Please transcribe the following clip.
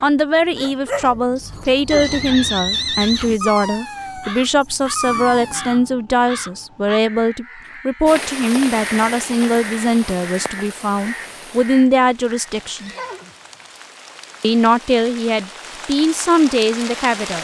On the very eve of troubles fatal to himself and to his order, the bishops of several extensive dioceses were able to report to him that not a single dissenter was to be found within their jurisdiction. Not till he had been some days in the capital